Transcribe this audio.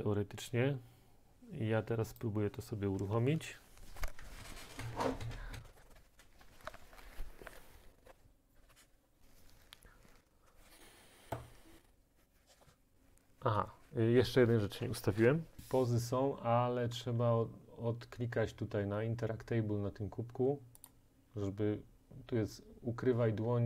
teoretycznie. Ja teraz spróbuję to sobie uruchomić. Aha, jeszcze jednej rzeczy nie ustawiłem. Pozy są, ale trzeba odklikać tutaj na Interact Table na tym kubku, żeby tu jest ukrywaj dłoń